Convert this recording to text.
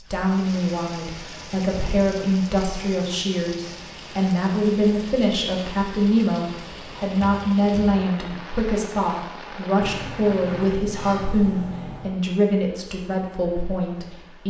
astoundingly wide, like a pair of industrial shears, and that would have been the finish of Captain Nemo had not Ned Land, quick as thought, rushed forward with his harpoon and driven its dreadful point